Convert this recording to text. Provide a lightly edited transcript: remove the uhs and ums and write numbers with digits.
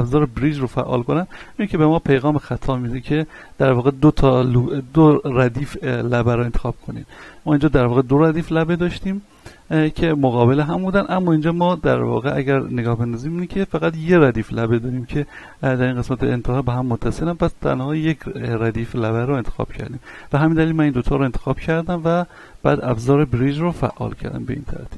ابزار بریج رو فعال کنم، این که به ما پیغام خطا میده که در واقع دو ردیف لبه رو انتخاب کنیم. ما اینجا در واقع 2 ردیف لبه داشتیم که مقابل هم بودن، اما اینجا ما در واقع اگر نگاه بندازیم اینه که فقط 1 ردیف لبه داریم که در این قسمت انتها به هم متصلن، پس تنها 1 ردیف لبه رو انتخاب کردیم و همین دلیل من این دوتا رو انتخاب کردم و بعد ابزار بریج رو فعال کردم به این ترتیب.